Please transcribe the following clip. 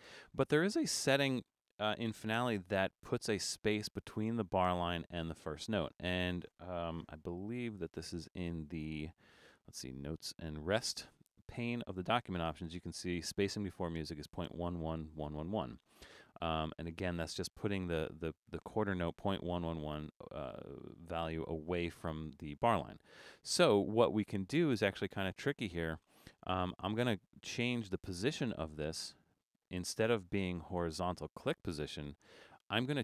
But there is a setting in Finale that puts a space between the bar line and the first note. And I believe that this is in the, let's see, notes and rest pane of the document options. You can see spacing before music is 0.11111. And again, that's just putting the quarter note 0.111 value away from the bar line. So what we can do is actually kind of tricky here. I'm going to change the position of this. Instead of being horizontal click position, I'm going to